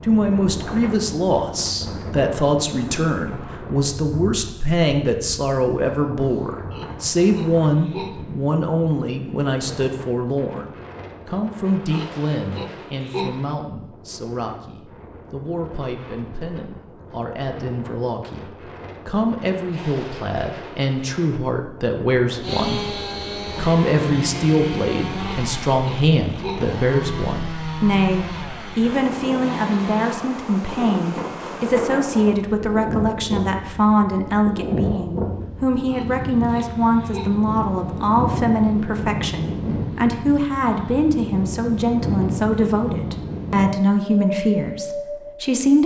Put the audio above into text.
To my most grievous loss, that thought's return Was the worst pang that sorrow ever bore, Save one only, when I stood forlorn, Come from deep glen, and from mountain so rocky, The war pipe and pennon are at Inverlochie. Come every hill plaid and true heart that wears one, Come every steel blade and strong hand that bears one. Nay, even a feeling of embarrassment and pain is associated with the recollection of that fond and elegant being, whom he had recognized once as the model of all feminine perfection, and who had been to him so gentle and so devoted. Had no human fears. She seemed